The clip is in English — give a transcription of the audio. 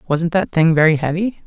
Wasn't that thing very heavy?